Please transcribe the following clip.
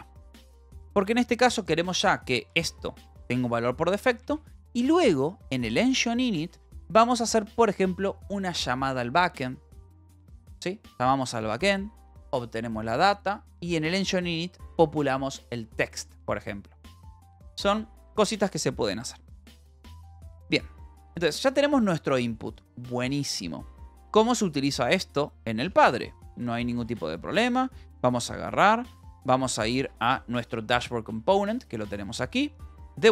Porque en este caso queremos ya que esto tenga un valor por defecto y luego en el EngineInit vamos a hacer, por ejemplo, una llamada al backend. ¿Sí? Llamamos al backend, obtenemos la data y en el EngineInit populamos el text, por ejemplo. Son cositas que se pueden hacer. Bien, entonces ya tenemos nuestro input. Buenísimo. ¿Cómo se utiliza esto en el padre? No hay ningún tipo de problema. Vamos a agarrar, vamos a ir a nuestro dashboard component, que lo tenemos aquí.